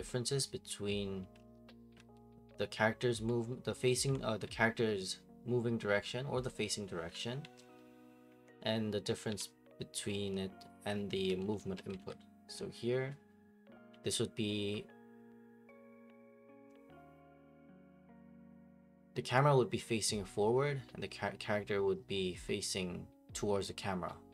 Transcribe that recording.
differences between the character's movement, the character's moving direction or the facing direction, and the difference between it and the movement input. So here, this would be, the camera would be facing forward and the character would be facing towards the camera.